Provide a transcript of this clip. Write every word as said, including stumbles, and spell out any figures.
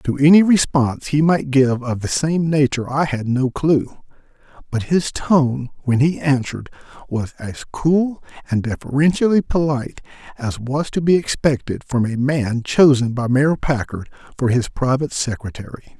To any response he might give of the same nature I had no clue, but his tone when he answered was as cool and deferentially polite as was to be expected from a man chosen by Mayor Packard for his private secretary.